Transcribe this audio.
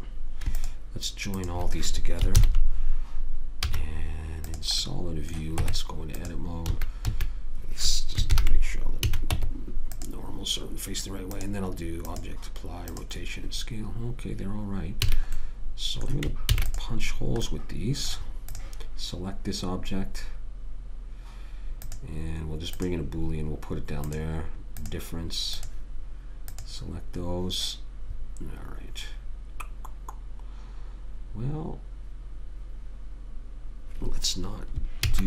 let's join all these together. And in solid view, let's go into edit mode. Let's just make sure all the normals are faced the right way, and then I'll do object, apply, rotation, and scale. Okay, they're all right. So I'm going to punch holes with these. Select this object, and we'll just bring in a Boolean. We'll put it down there. Difference. Select those. All right. Well, let's not